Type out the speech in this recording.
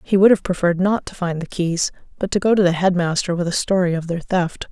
He would have preferred not to find the keys, but to go to the headmaster with a story of their theft.